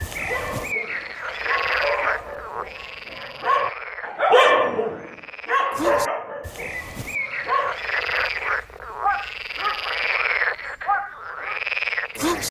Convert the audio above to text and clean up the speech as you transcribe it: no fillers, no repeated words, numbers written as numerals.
(no speech)